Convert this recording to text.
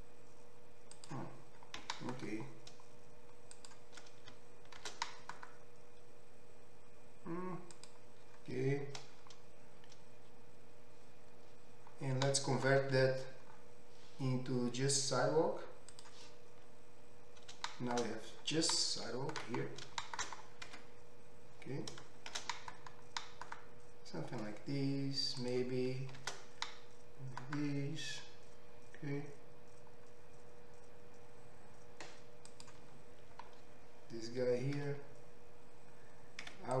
Ok. Okay. And let's convert that into just sidewalk. Now we have just sidewalk here. Okay. Something like this, maybe this. Okay. This guy here.